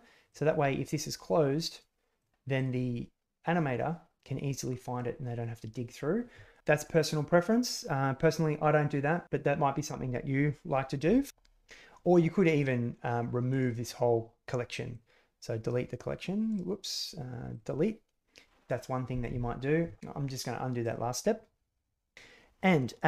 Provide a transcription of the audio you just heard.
So that way, if this is closed, then the animator can easily find it and they don't have to dig through. That's personal preference. Personally, I don't do that, but that might be something that you like to do. Or you could even remove this whole collection. So delete the collection, whoops, delete. That's one thing that you might do. I'm just going to undo that last step. And